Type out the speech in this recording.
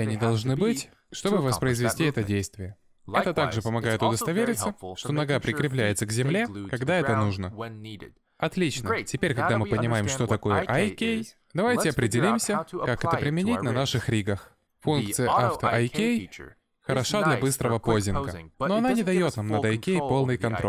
Они должны быть, чтобы воспроизвести это действие. Это также помогает удостовериться, что нога прикрепляется к земле, когда это нужно. Отлично. Теперь, когда мы понимаем, что такое IK, давайте определимся, как это применить на наших ригах. Функция Auto IK хороша для быстрого позинга, но она не дает нам над IK полный контроль.